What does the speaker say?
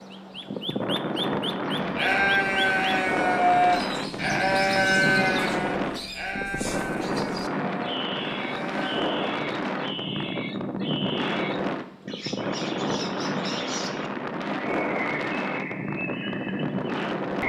(no speech)